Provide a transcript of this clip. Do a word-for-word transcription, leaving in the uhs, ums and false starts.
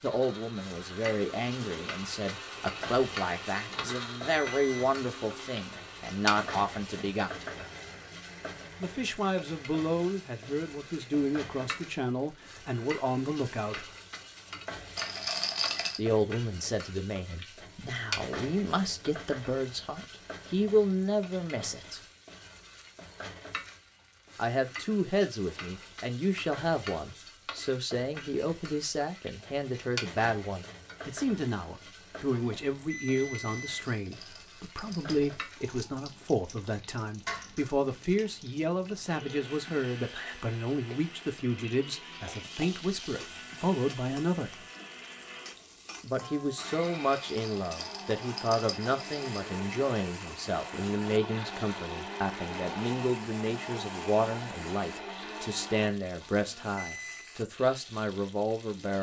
The old woman was very angry and said, "A cloak like that is a very wonderful thing, and not often to be got." The fishwives of Boulogne had heard what was doing across the channel, and were on the lookout. The old woman said to the maiden, "Now we must get the bird's heart. He will never miss it." "I have two heads with me, and you shall have one." So saying, he opened his sack and handed her the bad one. It seemed an hour, during which every ear was on the strain, but probably it was not a fourth of that time before the fierce yell of the savages was heard, but it only reached the fugitives as a faint whisper, followed by another. But he was so much in love that he thought of nothing but enjoying himself in the maiden's company, laughing that mingled the natures of water and light, to stand there breast high, to thrust my revolver barrel